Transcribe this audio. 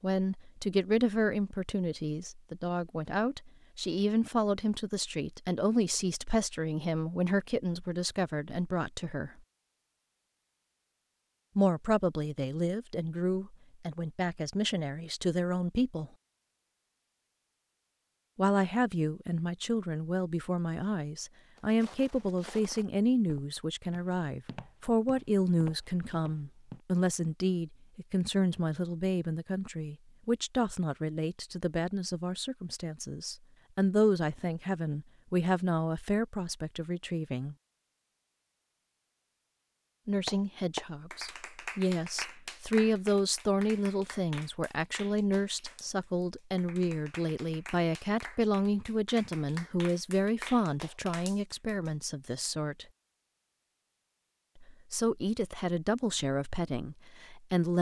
When, to get rid of her importunities, the dog went out, she even followed him to the street, and only ceased pestering him when her kittens were discovered and brought to her. More probably they lived and grew and went back as missionaries to their own people. While I have you and my children well before my eyes, I am capable of facing any news which can arrive, for what ill news can come, unless indeed it concerns my little babe in the country, which doth not relate to the badness of our circumstances, and those, I thank heaven, we have now a fair prospect of retrieving. Nursing hedgehogs. Yes, 3 of those thorny little things were actually nursed, suckled, and reared lately by a cat belonging to a gentleman who is very fond of trying experiments of this sort. So Edith had a double share of petting, and